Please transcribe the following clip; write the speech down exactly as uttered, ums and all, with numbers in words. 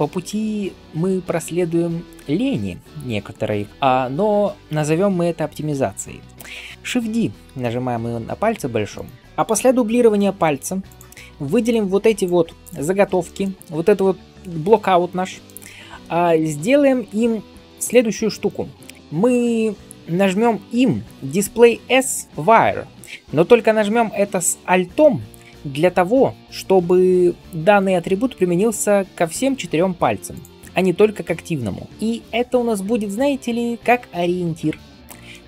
По пути мы проследуем лени некоторые, а, но назовем мы это оптимизацией. Shift-D нажимаем ее на пальце большом, а после дублирования пальца выделим вот эти вот заготовки, вот этот вот блокаут наш, а, сделаем им следующую штуку. Мы нажмем им Display as Wire, но только нажмем это с альтом, для того, чтобы данный атрибут применился ко всем четырем пальцам, а не только к активному. И это у нас будет, знаете ли, как ориентир.